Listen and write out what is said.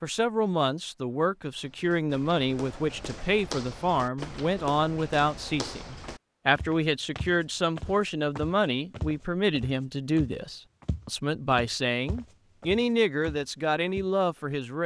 For several months, the work of securing the money with which to pay for the farm went on without ceasing. After we had secured some portion of the money, we permitted him to do this by saying, "Any nigger that's got any love for his